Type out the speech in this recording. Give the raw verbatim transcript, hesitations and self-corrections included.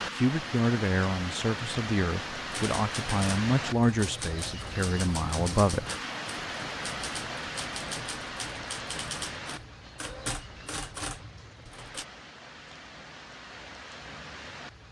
cubic yard of air on the surface of the Earth would occupy a much larger space if carried a mile above it.